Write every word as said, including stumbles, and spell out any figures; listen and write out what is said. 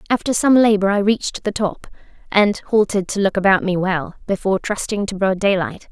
After some labor I reached the top, and halted to look about me well, before trusting to broad daylight.